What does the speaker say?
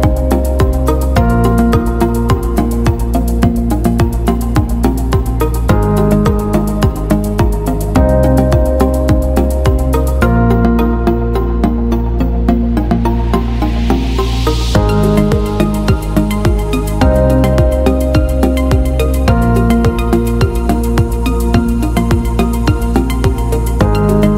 (no speech)